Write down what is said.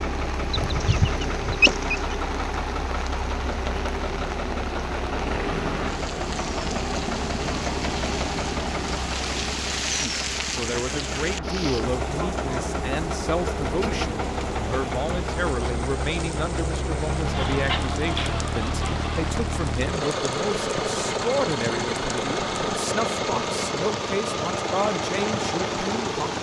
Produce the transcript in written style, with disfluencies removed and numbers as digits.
So there was a great deal of meekness and self-devotion in her voluntarily remaining under Mr. Bona's heavy accusations. They took from him with the most extraordinary rapidity snuff box, milk case, watch guard, chain, shoe, pocket